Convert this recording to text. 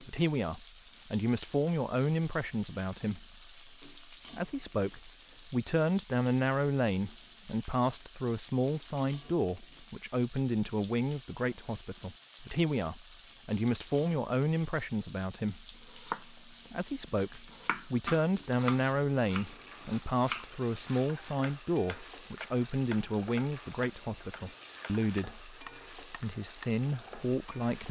But here we are, and you must form your own impressions about him." As he spoke, we turned down a narrow lane and passed through a small side door which opened into a wing of the great hospital. "But here we are, and you must form your own impressions about him." As he spoke, we turned down a narrow lane and passed through a small side door which opened into a wing of the great hospital. Alluded, and his thin, hawk-like